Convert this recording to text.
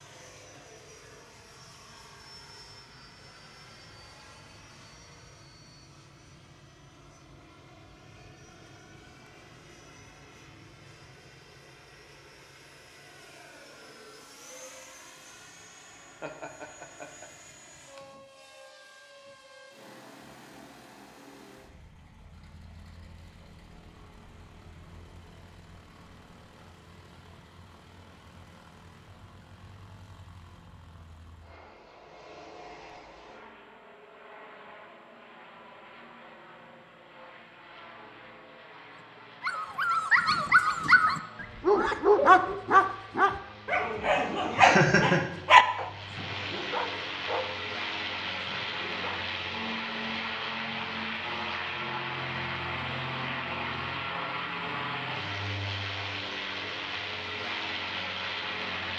(no speech)